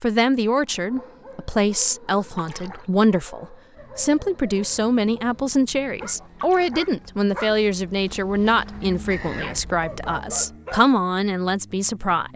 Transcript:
For them, the orchard, a place elf-haunted, wonderful, simply produced so many apples and cherries. Or it didn't, when the failures of nature were not infrequently ascribed to us. Come on, and let's be surprised.